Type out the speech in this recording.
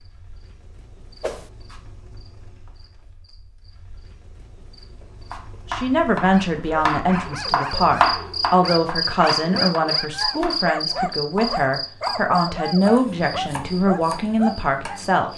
She never ventured beyond the entrance to the park, although if her cousin or one of her school friends could go with her, her aunt had no objection to her walking in the park itself.